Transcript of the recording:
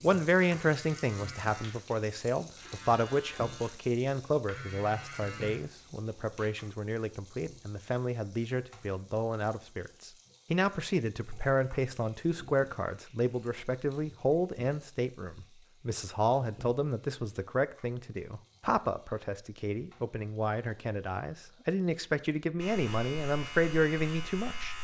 One very interesting thing was to happen before they sailed, the thought of which helped both Katie and Clover through the last hard days, when the preparations were nearly complete and the family had leisure to feel dull and out of spirits. He now proceeded to prepare and paste on 2 square cards, labeled respectively Hold and Stateroom. Mrs. Hall had told them that this was the correct thing to do. "Papa," protested Katie, opening wide her candid eyes, "I didn't expect you to give me any money, and I'm afraid you are giving me too much."